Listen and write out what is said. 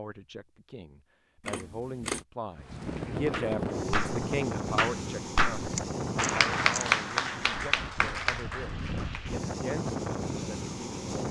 power to check the king by withholding the supplies. He gives afterwards the king the power to check the counter. Other bills. If the